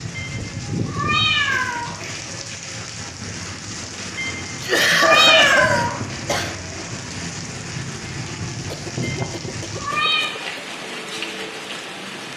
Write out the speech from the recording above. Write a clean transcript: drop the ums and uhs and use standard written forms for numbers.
(no speech)